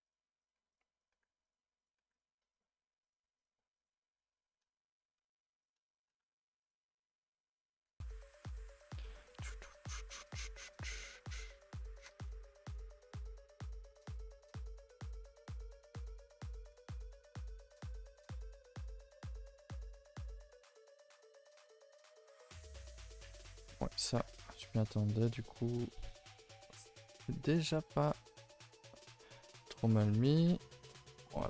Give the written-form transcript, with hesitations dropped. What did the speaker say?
Ouais, ça, je m'y attendais, du coup, c'est déjà pas trop mal mis. Voilà.